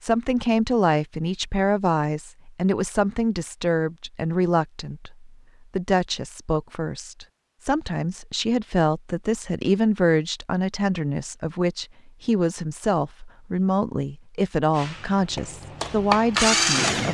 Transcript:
Something came to life in each pair of eyes, and it was something disturbed and reluctant. The Duchess spoke first. Sometimes she had felt that this had even verged on a tenderness of which he was himself remotely, if at all, conscious. The wide darkness of